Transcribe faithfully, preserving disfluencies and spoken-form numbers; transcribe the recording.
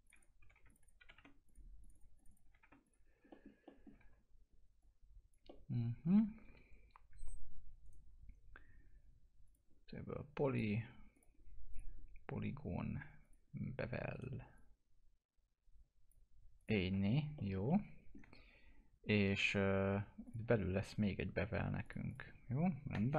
Mm-hmm. Ebből poly, polygon, bevel, egyné, jó. És uh, belül lesz még egy bevel nekünk, jó? Rendben.